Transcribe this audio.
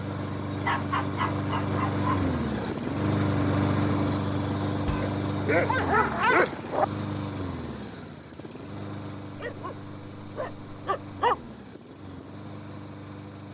(no speech)